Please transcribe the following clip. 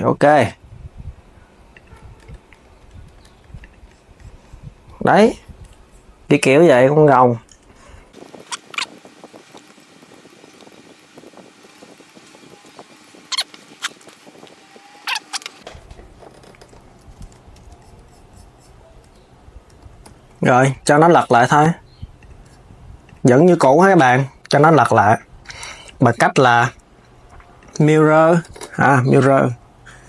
Ok. Đấy, cái kiểu vậy con rồng. Rồi, cho nó lật lại thôi. Vẫn như cũ các bạn, cho nó lật lại bằng cách là mirror, mirror